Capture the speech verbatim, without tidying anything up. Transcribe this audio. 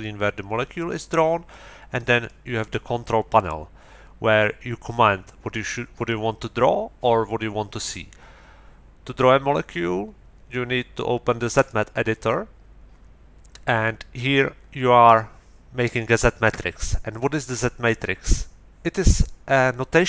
where the molecule is drawn, and then you have the control panel where you command what you should, what you want to draw or what you want to see. To draw a molecule, you need to open the ZMat editor, and here you are making a Z matrix. And what is the Z matrix? It is a notation